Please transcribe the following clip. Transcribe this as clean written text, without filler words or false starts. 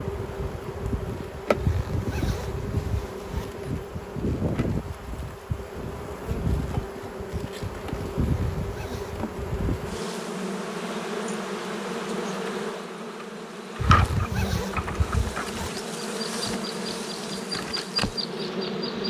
(no speech)